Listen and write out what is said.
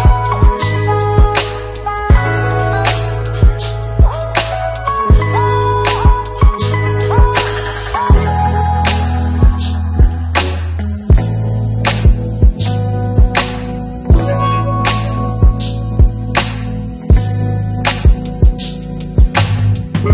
(no speech)